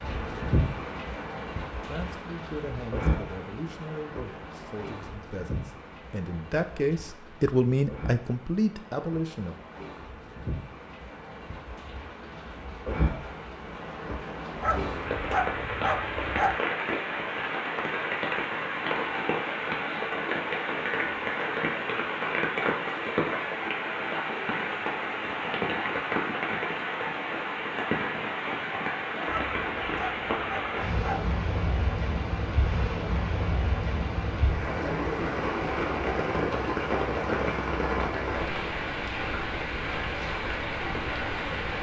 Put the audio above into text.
France came to the head of the revolutionary war soldiers and peasants, and in that case it will mean a complete abolition of